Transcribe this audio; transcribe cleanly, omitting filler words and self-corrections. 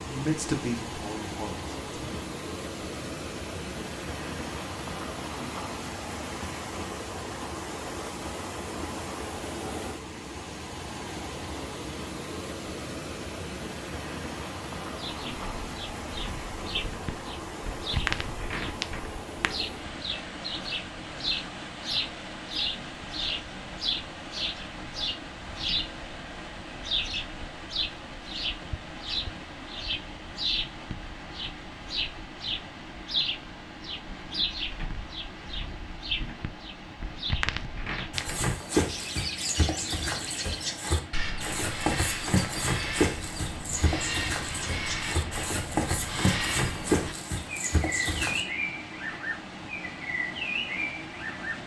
Amidst a beat of falling forest.